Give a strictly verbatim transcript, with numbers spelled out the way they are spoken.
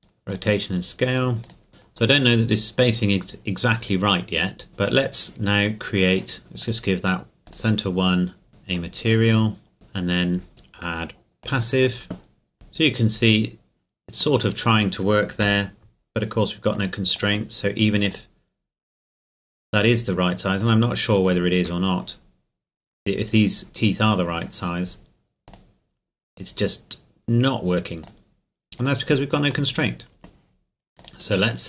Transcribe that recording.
rotation and scale. So I don't know that this spacing is exactly right yet, but let's now create, let's just give that center one a material and then add passive. So you can see it's sort of trying to work there, but of course we've got no constraints. So even if that is the right size, and I'm not sure whether it is or not, if these teeth are the right size, it's just not working. And that's because we've got no constraint. So let's